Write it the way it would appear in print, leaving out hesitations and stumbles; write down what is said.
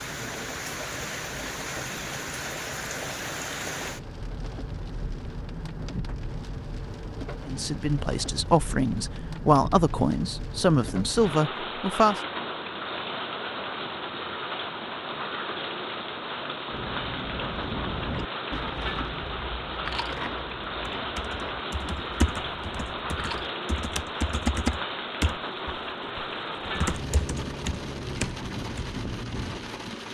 Had been placed as offerings, while other coins, some of them silver, were fast.